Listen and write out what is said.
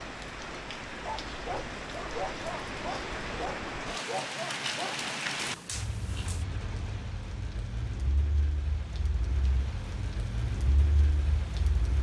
(no speech)